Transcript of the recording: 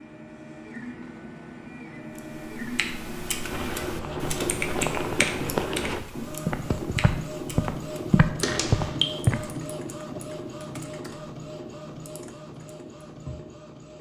(no speech)